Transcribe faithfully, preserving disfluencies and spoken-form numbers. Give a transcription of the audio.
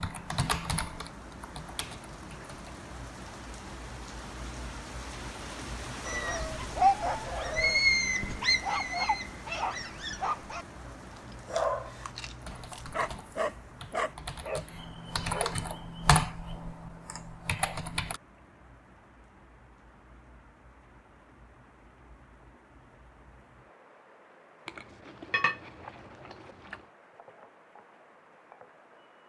(no speech)